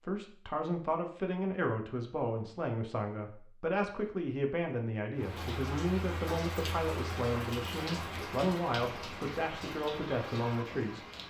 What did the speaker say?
First, Tarzan thought of fitting an arrow to his bow and slaying Usanga, but as quickly he abandoned the idea, because he knew that the moment the pilot was slain, the machine, running wild, would dash the girl to death among the trees.